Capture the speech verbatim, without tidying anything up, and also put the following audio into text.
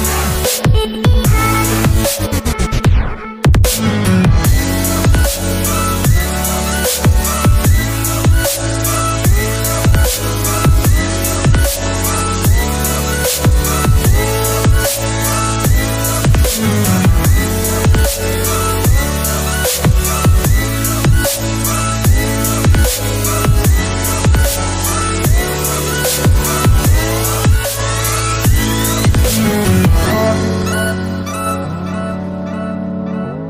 (no speech)